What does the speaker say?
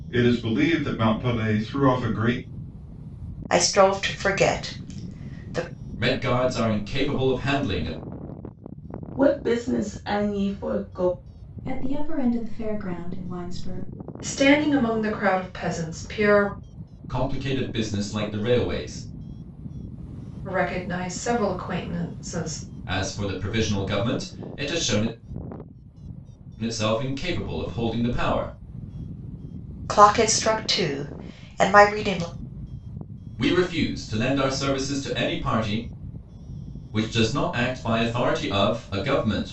It is believed that Mount Pelée threw off a great... I strove to forget. The Red Guards are incapable of handling it. What business an ye for go? At the upper end of the fairground in Weinsberg. Standing among the crowd of peasants, Pierre... Complicated business like the railways. Recognized several acquaintances. As for the provisional government, it has shown itself incapable of holding the power. Clock had struck 2, and my reading... We refuse to lend our services to any party which does not act by authority of a government.